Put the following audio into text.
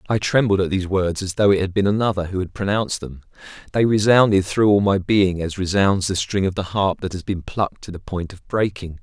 I trembled at these words as though it had been another who had pronounced them. They resounded through all my being as resounds the string of the harp that has been plucked to the point of breaking.